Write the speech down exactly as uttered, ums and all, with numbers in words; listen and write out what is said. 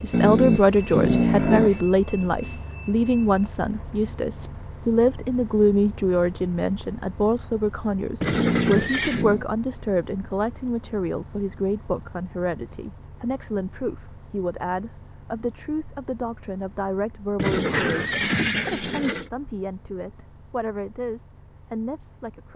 His elder brother George had married late in life, leaving one son, Eustace, who lived in the gloomy Georgian mansion at Bolsover Conyers, where he could work undisturbed in collecting material for his great book on heredity. An excellent proof, he would add, of the truth of the doctrine of direct verbal inspiration. What a funny stumpy end to it, whatever it is, and nips like a